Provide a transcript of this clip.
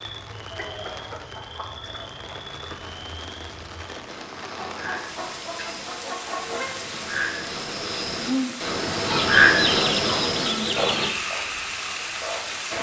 (no speech)